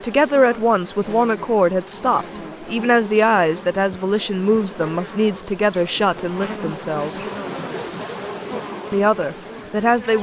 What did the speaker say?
Together at once with one accord had stopped, even as the eyes that as volition moves them must needs together shut and lift themselves. The other, that as they